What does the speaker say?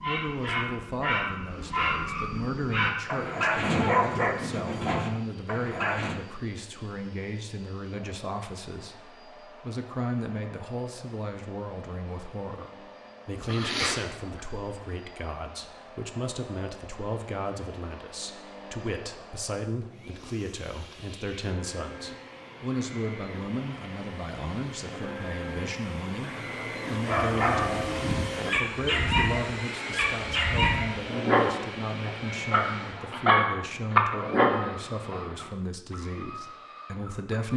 Murder was little thought of in those days, but murder in the church, the altar itself, and under the very eyes of the priests who were engaged in their religious offices, was a crime that made the whole civilized world ring with horror. They claimed descent from the 12 great gods, which must have meant the 12 gods of Atlantis, to wit, Poseidon and Cleito, and their 10 sons. One is lured by women, another by honors, the third by ambition or money, and they go into that. For great was the love in which the Scots held him, but even this did not make them shine with the fear they shone toward ordinary sufferers from this disease. And with the deafening